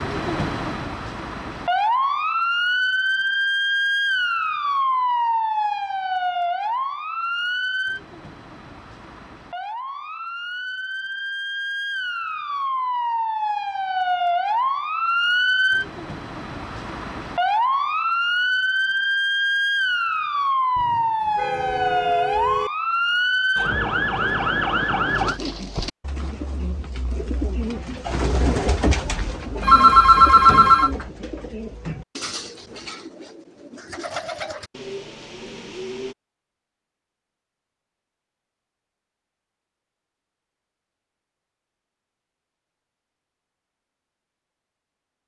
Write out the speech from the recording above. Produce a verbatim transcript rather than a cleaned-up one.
(no speech)